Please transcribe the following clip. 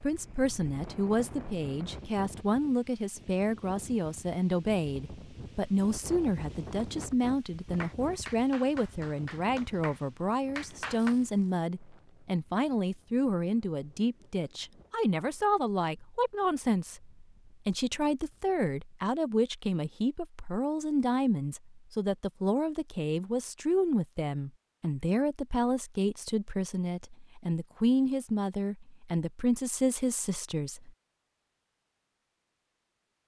Prince Percinet, who was the page, cast one look at his fair Graciosa and obeyed. But no sooner had the Duchess mounted than the horse ran away with her and dragged her over briars, stones, and mud, and finally threw her into a deep ditch. "I never saw the like! What nonsense!" And she tried the third, out of which came a heap of pearls and diamonds, so that the floor of the cave was strewn with them. And there at the palace gate stood Percinet, and the queen his mother, and the princesses his sisters,